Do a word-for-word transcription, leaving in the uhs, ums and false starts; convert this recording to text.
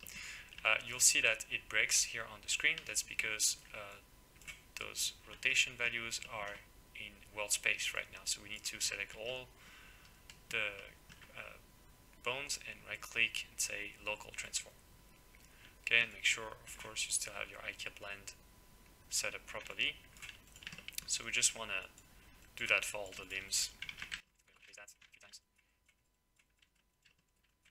uh, you'll see that it breaks here on the screen. That's because uh, those rotation values are in world space right now. So we need to select all the uh, bones and right click and say local transform. Okay, and make sure, of course, you still have your IKEA blend set up properly. So we just want to do that for all the limbs.